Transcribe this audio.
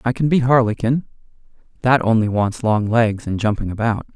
I can be Harlequin. That only wants long legs and jumping about.